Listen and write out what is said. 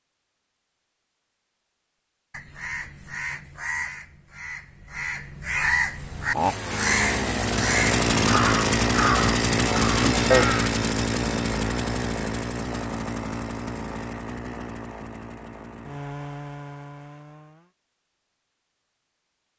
(no speech)